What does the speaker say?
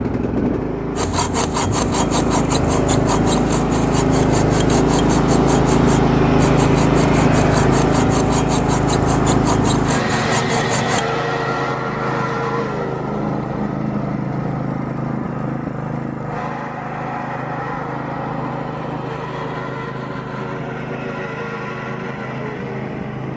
(no speech)